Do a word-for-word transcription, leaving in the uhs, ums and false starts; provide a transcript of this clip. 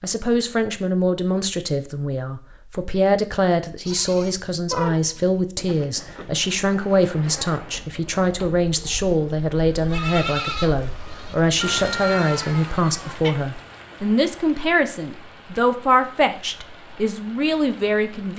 I suppose Frenchmen are more demonstrative than we are, for Pierre declared that he saw his cousin's eyes fill with tears as she shrank away from his touch if he tried to arrange the shawl they had laid down her head like a pillow, or as she shut her eyes when he passed before her. And this comparison, though far-fetched, is really very convincing.